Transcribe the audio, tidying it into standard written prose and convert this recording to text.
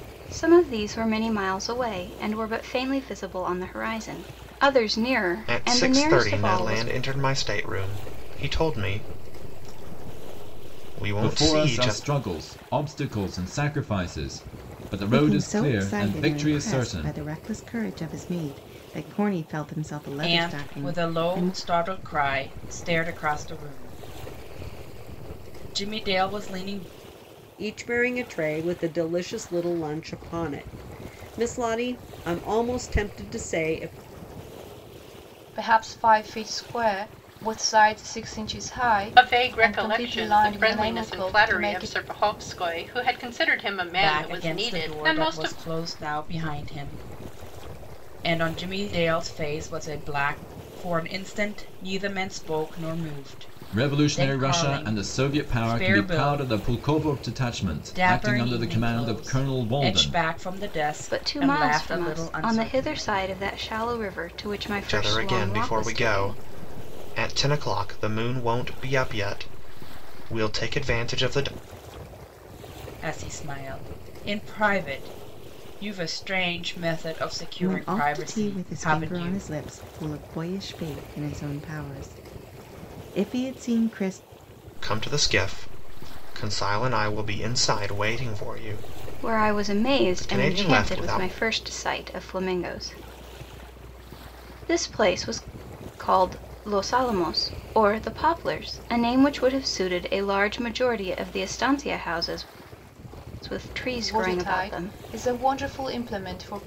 Some of these were many miles away, and were but faintly visible on the horizon. Others nearer, and the nearest of all was... At 6:30 Ned Land entered my stateroom. He told me, "We won't see each other." Struggles, obstacles, and sacrifices, but the road is clear and victory is certain. By the reckless courage of his mate, that Corny felt himself a leather stocking. With a low, startled cry, stared across the room. Jimmy Dale was leaning, each bearing a tray with a delicious little lunch upon it. Miss Lottie, I'm almost tempted to say if perhaps 5 feet square, with sides 6 inches high, a vague recollection of the friendliness and flattery of Sir Pahovskoy, who had considered him a man that was needed, and most was closed now behind him. And on Jimmy Dale's face was a black. For an instant, neither man spoke nor moved. Revolutionary Russia and the Soviet power can be proud of the Pulkovo detachment, acting under the command of Colonel Walden. Edged back from the desk, but 2 miles from us, on the hither side of that shallow river to which my first long again before we go. At 10 o'clock, the moon won't be up yet. We'll take advantage of the... As he smiled. In private, you've a strange method of securing privacy, with his finger on his lips, full of boyish faith in his own powers. If he had seen Chris... Come to the skiff. Conseil and I will be inside waiting for you. Where I was amazed and enchanted with my first sight of flamingos. This place was called Los Alamos, or the Poplars, a name which would have suited a large majority of the estancia houses with trees growing about them. Is a wonderful implement for